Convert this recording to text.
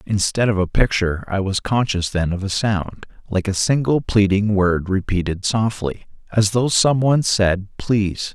Instead of a picture, I was conscious then of a sound, like a single pleading word repeated softly, as though someone said, "Please."